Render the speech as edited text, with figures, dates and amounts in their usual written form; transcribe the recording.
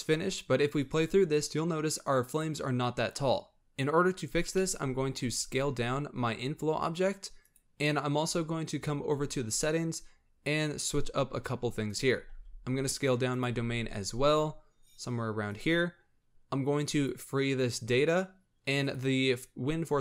finished, but if we play through this, you'll notice our flames are not that tall. In order to fix this, I'm going to scale down my inflow object, and I'm also going to come over to the settings and switch up a couple things here. I'm going to scale down my domain as well, somewhere around here. I'm going to free this data, and the wind force